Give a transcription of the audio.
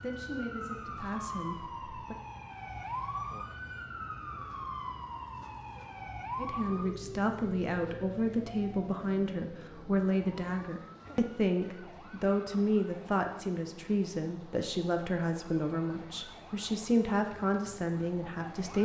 Then she made as if to pass him, but her right hand reached stealthily out over the table behind her where lay the dagger. I think, though to me the thought seemed as treason, that she loved her husband overmuch, for she seemed half condescending and half disdainful.